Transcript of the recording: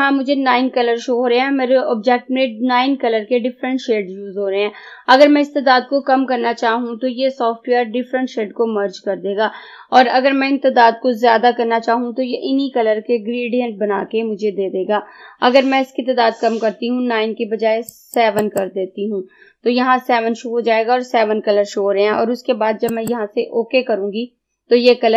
हाँ मुझे 9 colour show हो रहे हैं। मेरे ऑब्जेक्ट में 9 कलर के डिफरेंट शेड यूज हो रहे हैं। अगर मैं इस तादाद को कम करना चाहूँ तो ये सॉफ्टवेयर डिफरेंट शेड को मर्ज कर देगा, और अगर मैं इन तादाद को ज्यादा करना चाहूँ तो ये इन्हीं कलर के ग्रेडियंट बना के मुझे दे देगा। अगर मैं इसकी तादाद कम करती हूँ, 9 के बजाय 7 कर देती हूँ, तो यहाँ 7 शो हो जाएगा और 7 कलर शो हो रहे हैं। और उसके बाद जब मैं यहाँ से ओके करूंगी तो ये कलर